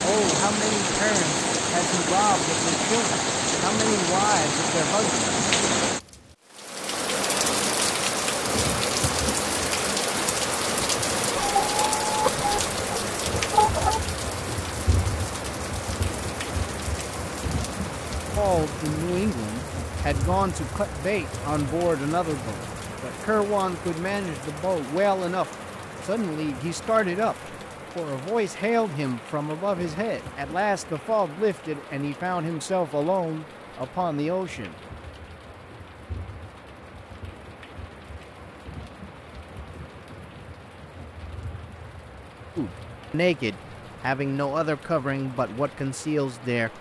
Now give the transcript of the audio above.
Oh, how many parents has he robbed of their children? How many wives of their husbands? Paul in New England had gone to cut bait on board another boat, but Kirwan could manage the boat well enough. Suddenly he started up, for a voice hailed him from above his head. At last the fog lifted, and he found himself alone upon the ocean. Naked, having no other covering but what conceals their